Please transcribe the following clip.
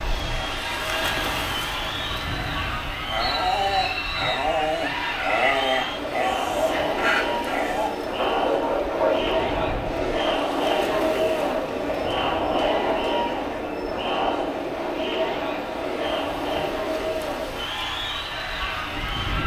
(no speech)